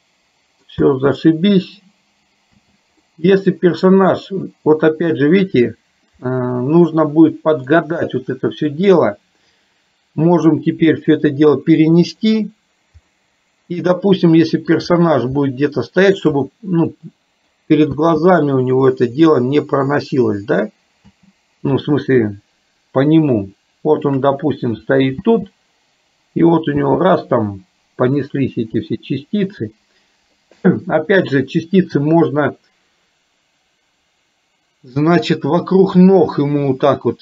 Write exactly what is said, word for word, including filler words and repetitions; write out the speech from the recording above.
Все, зашибись. Если персонаж, вот опять же, видите, нужно будет подгадать вот это все дело. Можем теперь все это дело перенести. И, допустим, если персонаж будет где-то стоять, чтобы, ну, перед глазами у него это дело не проносилось, да? Ну, в смысле, по нему. Вот он, допустим, стоит тут. И вот у него раз там понеслись эти все частицы. Опять же, частицы можно, значит, вокруг ног ему вот так вот